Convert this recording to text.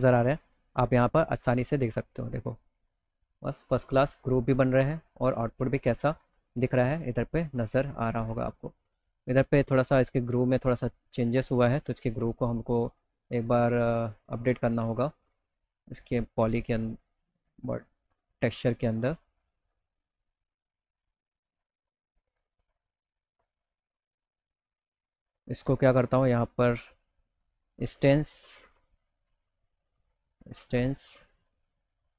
नज़र आ रहे हैं, आप यहाँ पर आसानी से देख सकते हो। देखो बस फर्स्ट क्लास ग्रुप भी बन रहे हैं और आउटपुट भी कैसा दिख रहा है इधर पे नज़र आ रहा होगा आपको। इधर पे थोड़ा सा इसके ग्रुप में थोड़ा सा चेंजेस हुआ है, तो इसके ग्रुप को हमको एक बार अपडेट करना होगा इसके पॉली के अंदर, टेक्सचर के अंदर। इसको क्या करता हूँ, यहाँ पर स्टेंस